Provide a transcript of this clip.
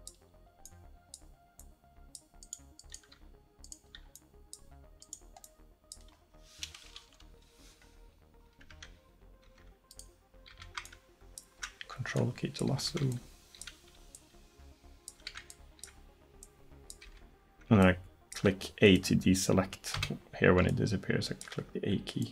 Control key to lasso. And then I click A to deselect. Here when it disappears, I click the A key.